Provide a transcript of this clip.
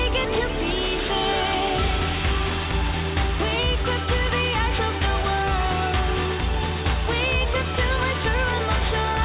(no speech)